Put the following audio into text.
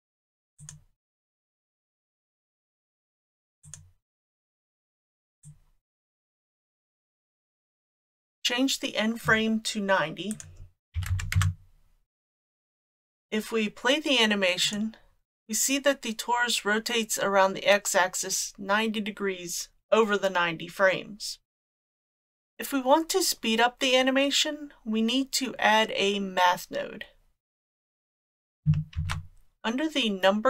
Change the end frame to 90. If we play the animation, we see that the torus rotates around the x-axis 90 degrees over the 90 frames. If we want to speed up the animation, we need to add a math node. Under the number